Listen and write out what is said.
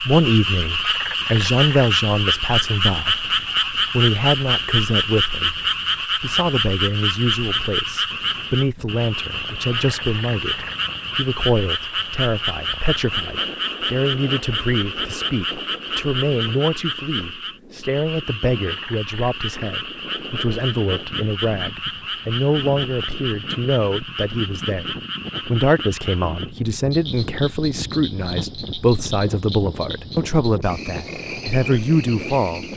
One evening, as Jean Valjean was passing by, when he had not Cosette with him, he saw the beggar in his usual place, beneath the lantern which had just been lighted. He recoiled, terrified, petrified, daring neither to breathe, to speak, to remain, nor to flee, staring at the beggar who had dropped his head, which was enveloped in a rag, and no longer appeared to know that he was there. When darkness came on, he descended and carefully scrutinized both sides of the boulevard. "No trouble about that. If ever you do fall,